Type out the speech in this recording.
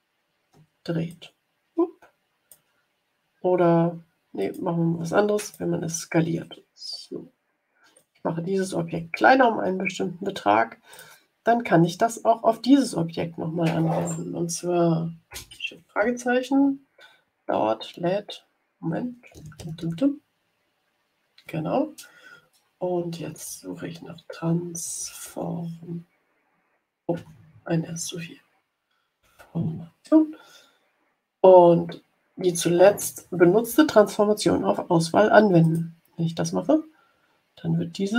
dreht. Oder, nee, machen wir was anderes, wenn man es skaliert. So. Ich mache dieses Objekt kleiner um einen bestimmten Betrag, dann kann ich das auch auf dieses Objekt nochmal anwenden. Und zwar, Fragezeichen, dauert, lädt, Moment, genau. Und jetzt suche ich nach Transform. Oh, ein erst zu viel. Formation. Und die zuletzt benutzte Transformation auf Auswahl anwenden. Wenn ich das mache, dann wird diese